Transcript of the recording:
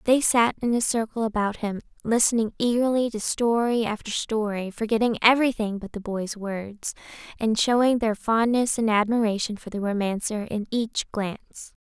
They sat in a circle about him, listening eagerly to story after story, forgetting everything but the boy's words, and showing their fondness and admiration for the romancer in each glance.